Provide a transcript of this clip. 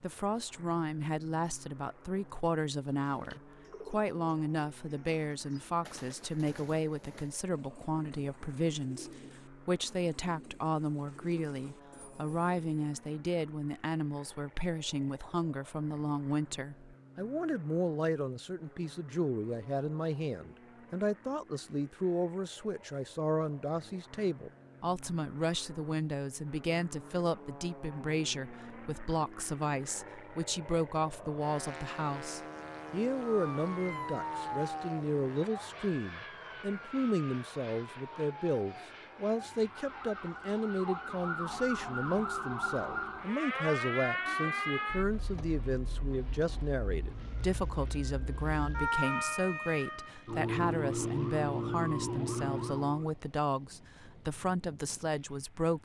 The frost rime had lasted about 3/4 of an hour, quite long enough for the bears and foxes to make away with a considerable quantity of provisions, which they attacked all the more greedily, arriving as they did when the animals were perishing with hunger from the long winter. I wanted more light on a certain piece of jewelry I had in my hand, and I thoughtlessly threw over a switch I saw on Dossie's table. Ultima rushed to the windows and began to fill up the deep embrasure with blocks of ice, which he broke off the walls of the house. Here were a number of ducks resting near a little stream and pluming themselves with their bills, whilst they kept up an animated conversation amongst themselves. A month has elapsed since the occurrence of the events we have just narrated. Difficulties of the ground became so great that Hatteras and Bell harnessed themselves along with the dogs. The front of the sledge was broken